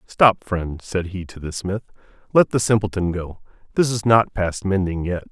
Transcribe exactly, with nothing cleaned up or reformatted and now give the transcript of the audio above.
"Stop, friend," said he to the smith. "Let the simpleton go. This is not past mending yet."